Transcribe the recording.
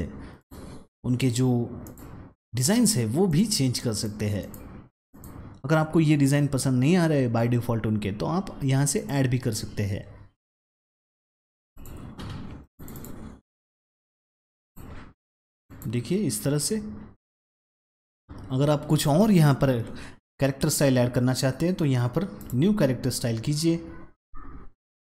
उनके जो डिज़ाइंस है वो भी चेंज कर सकते हैं। अगर आपको ये डिज़ाइन पसंद नहीं आ रहा है बाय डिफ़ॉल्ट उनके, तो आप यहाँ से ऐड भी कर सकते हैं। देखिए इस तरह से। अगर आप कुछ और यहाँ पर कैरेक्टर स्टाइल ऐड करना चाहते हैं तो यहाँ पर न्यू कैरेक्टर स्टाइल कीजिए